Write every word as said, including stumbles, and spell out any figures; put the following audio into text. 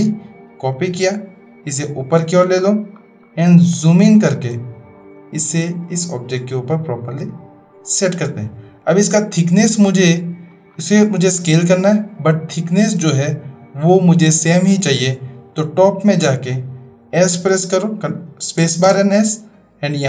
Copy किया, इसे ऊपर की ओर ले लो एंड जूम इन करके इसे इस ऑब्जेक्ट के ऊपर प्रॉपरली सेट करते हैं। अब इसका थिकनेस मुझे इसे मुझे स्केल करना है, बट थिकनेस जो है वो मुझे सेम ही चाहिए। तो टॉप में जाके एस प्रेस करो, space bar and S, and